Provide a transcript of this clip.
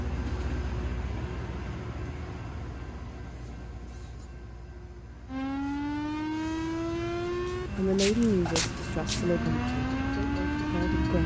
And the lady knew this distrustful adventure, so it was prepared and grown.